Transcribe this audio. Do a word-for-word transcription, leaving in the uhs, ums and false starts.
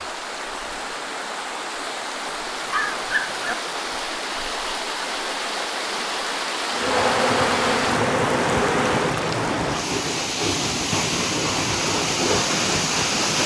(no speech)